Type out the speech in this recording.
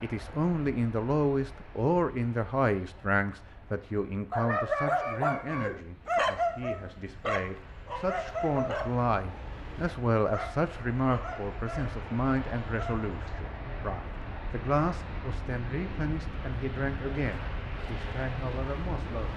It is only in the lowest or in the highest ranks that you encounter such grim energy as he has displayed, such scorn of life, as well as such remarkable presence of mind and resolution. Right. The glass was then replenished and he drank again. He drank, however, more slowly.